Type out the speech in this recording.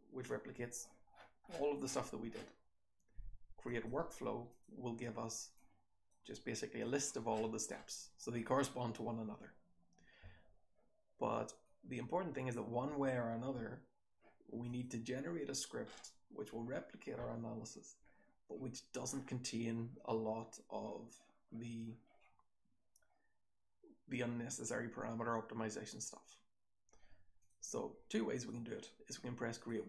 which replicates all of the stuff that we did. Create workflow will give us just basically a list of all of the steps, so they correspond to one another. But the important thing is that one way or another, we need to generate a script which will replicate our analysis, but which doesn't contain a lot of the unnecessary parameter optimization stuff. So two ways we can do it is we can press create